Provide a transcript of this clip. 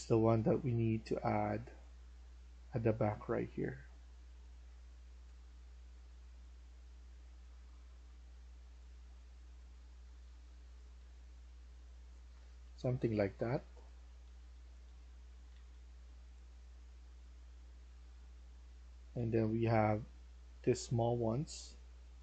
It's the one that we need to add at the back right here. Something like that. And then we have these small ones.